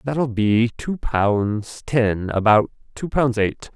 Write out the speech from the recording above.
That'll be £2.10, about £2.08.